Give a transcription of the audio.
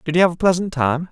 Did you have a pleasant time?